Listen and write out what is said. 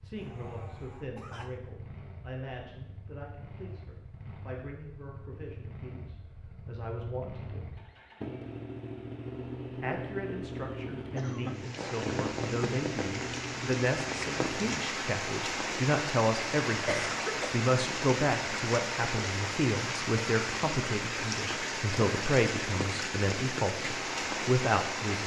Seeing her looks so thin and wrinkled, I imagined that I could please her by bringing her a provision of these, as I was wont to do. Accurate in structure and neat in silkwork though they be, the nests of the caged catfish do not tell us everything. We must go back to what happens in the fields with their complicated conditions until the prey becomes an empty pulp without losing